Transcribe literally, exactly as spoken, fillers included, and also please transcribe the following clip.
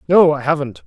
No, I haven't.